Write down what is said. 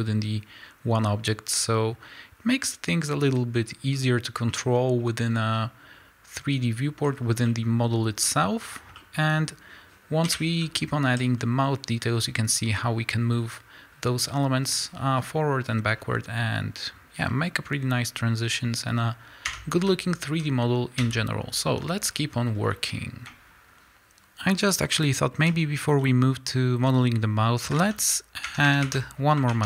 within the one object, so it makes things a little bit easier to control within a 3D viewport within the model itself. And once we keep on adding the mouth details, you can see how we can move those elements forward and backward, and yeah, make a pretty nice transitions and a good looking 3D model in general. So let's keep on working. I just actually thought maybe before we move to modeling the mouth, let's add one more